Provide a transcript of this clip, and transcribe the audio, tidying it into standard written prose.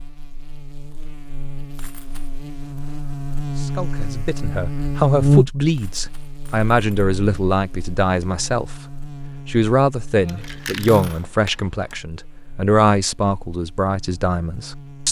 Skulker has bitten her, how her foot bleeds. I imagined her as little likely to die as myself. She was rather thin, but young and fresh-complexioned, and her eyes sparkled as bright as diamonds.